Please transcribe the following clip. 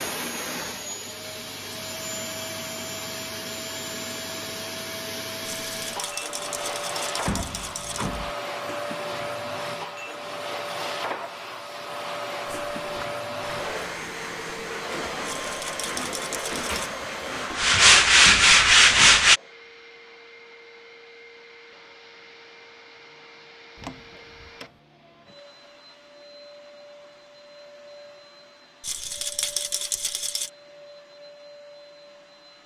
(no speech)